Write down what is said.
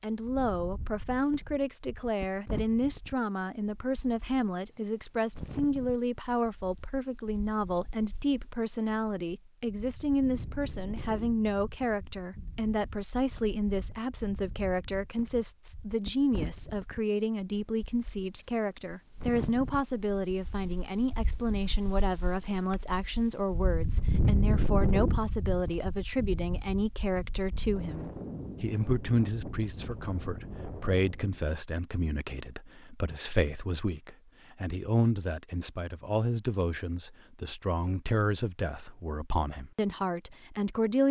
And lo, profound critics declare that in this drama, in the person of Hamlet, is expressed singularly powerful, perfectly novel, and deep personality, existing in this person having no character, and that precisely in this absence of character consists the genius of creating a deeply conceived character. There is no possibility of finding any explanation whatever of Hamlet's actions or words, and therefore no possibility of attributing any character to him. He importuned his priests for comfort, prayed, confessed, and communicated, but his faith was weak, and he owned that, in spite of all his devotions, the strong terrors of death were upon him. In heart, and Cordelia